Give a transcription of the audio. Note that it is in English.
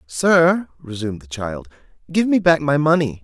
"Sir," resumed the child, "give me back my money.